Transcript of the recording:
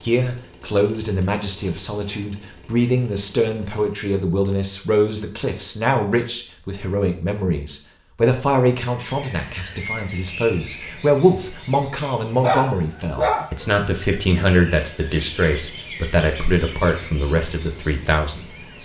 Here, clothed in the majesty of solitude, breathing the stern poetry of the wilderness, rose the cliffs, now rich with heroic memories, where the fiery Count Frontenac cast defiance at his foes, where Wolfe, Montcalm, and Montgomery fell. It's not the 1,500 that's the disgrace, but that I put it apart from the rest of the 3,000.